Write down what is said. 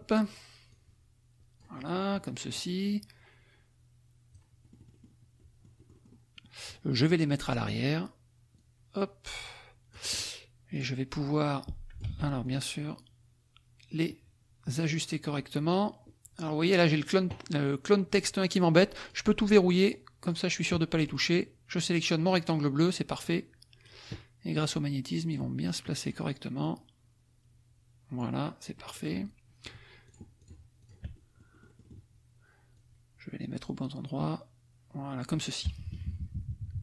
Voilà, comme ceci. Je vais les mettre à l'arrière. Hop. Et je vais pouvoir, alors bien sûr, les ajuster correctement. Alors vous voyez là j'ai le clone texte 1 qui m'embête. Je peux tout verrouiller, comme ça je suis sûr de ne pas les toucher. Je sélectionne mon rectangle bleu, c'est parfait. Et grâce au magnétisme, ils vont bien se placer correctement. Voilà, c'est parfait. Je vais les mettre au bon endroit. Voilà, comme ceci.